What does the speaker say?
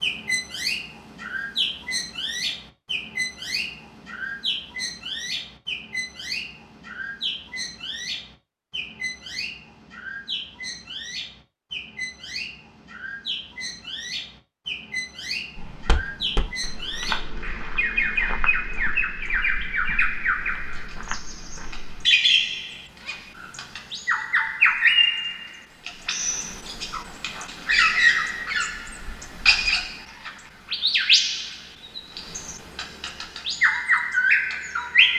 (no speech)